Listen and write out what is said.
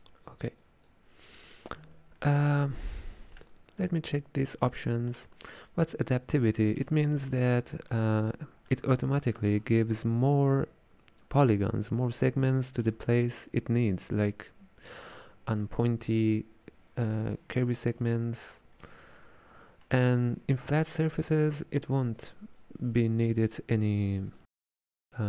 Okay. Let me check these options. What's adaptivity? It means that it automatically gives more polygons, more segments to the place it needs, like on pointy curvy segments. And in flat surfaces, it won't be needed any